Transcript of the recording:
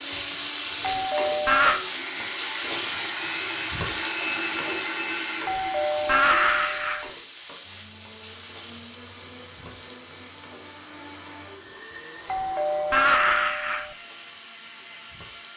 (no speech)